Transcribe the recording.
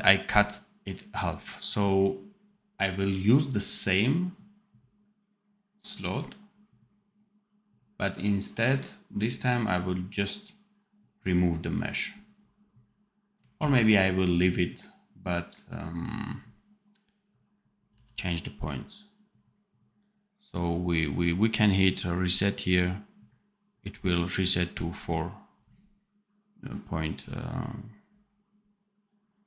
I cut it half. So I will use the same slot, but instead this time I will just remove the mesh, or maybe I will leave it but change the points. So we can hit a reset here. It will reset to 4 point